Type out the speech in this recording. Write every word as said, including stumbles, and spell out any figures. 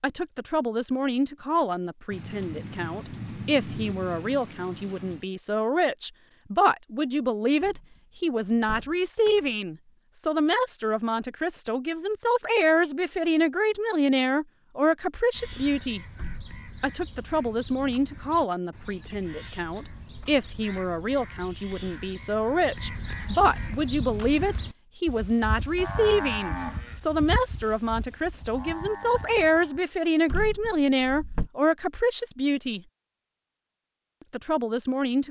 I took the trouble this morning to call on the pretended count. If he were a real count, he wouldn't be so rich. But, would you believe it? He was not receiving. So the master of Monte Cristo gives himself airs befitting a great millionaire or a capricious beauty. I took the trouble this morning to call on the pretended count. If he were a real count, he wouldn't be so rich. But, would you believe it? He was not receiving. So the master of Monte Cristo gives himself airs befitting a great millionaire or a capricious beauty. I took the trouble this morning to